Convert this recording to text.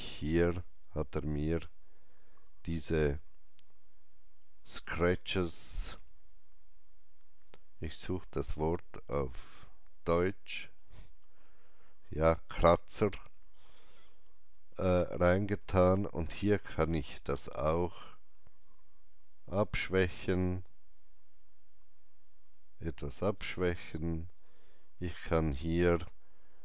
hier hat er mir diese Scratches, ich suche das Wort auf Deutsch, ja, Kratzer, reingetan, und hier kann ich das auch abschwächen, etwas abschwächen. Ich kann hier